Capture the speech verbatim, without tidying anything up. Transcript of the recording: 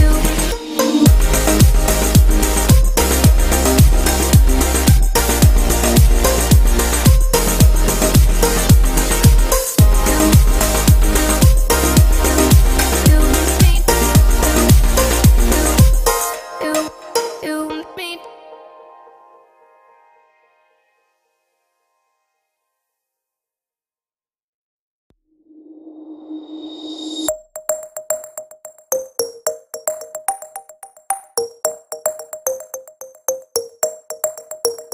(no speech)